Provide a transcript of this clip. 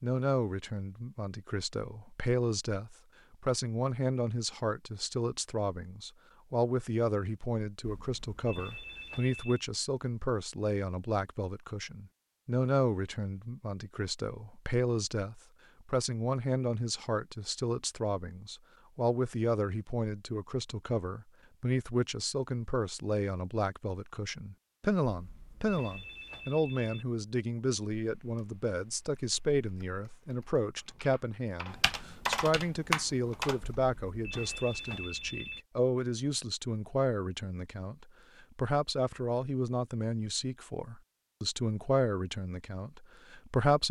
"No, no," returned Monte Cristo, pale as death, pressing one hand on his heart to still its throbbings, while with the other he pointed to a crystal cover, beneath which a silken purse lay on a black velvet cushion. "No, no," returned Monte Cristo, pale as death, pressing one hand on his heart to still its throbbings, while with the other he pointed to a crystal cover, beneath which a silken purse lay on a black velvet cushion. "Penelon! Penelon!" An old man who was digging busily at one of the beds stuck his spade in the earth and approached, cap in hand, striving to conceal a quid of tobacco he had just thrust into his cheek. "Oh, it is useless to inquire," returned the Count. "Perhaps, after all, he was not the man you seek for." "Useless to inquire," returned the Count. "Perhaps,